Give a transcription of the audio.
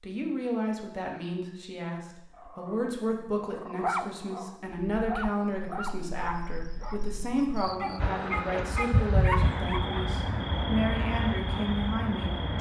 "Do you realize what that means?" she asked. "A Wordsworth booklet next Christmas, and another calendar the Christmas after, with the same problem of having to write suitable letters of thankfulness." Mary Andrew came behind me,